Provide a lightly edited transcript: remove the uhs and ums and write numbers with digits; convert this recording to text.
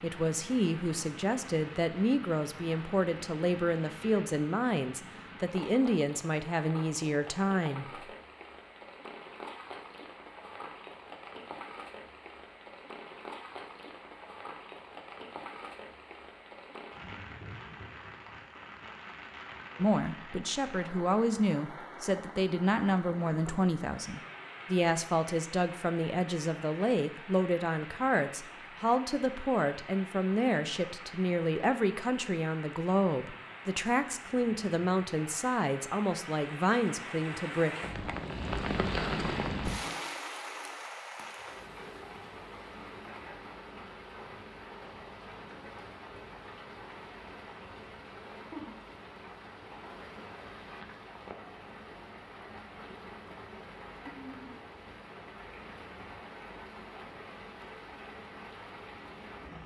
It was he who suggested that Negroes be imported to labor in the fields and mines, that the Indians might have an easier time. More, but Shepard, who always knew, said that they did not number more than 20,000. The asphalt is dug from the edges of the lake, loaded on carts, hauled to the port, and from there shipped to nearly every country on the globe. The tracks cling to the mountain sides, almost like vines cling to brick.